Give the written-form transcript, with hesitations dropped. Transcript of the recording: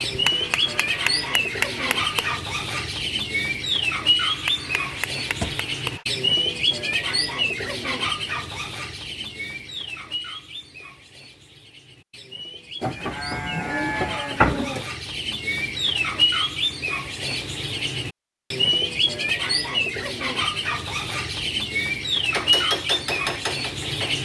(no speech)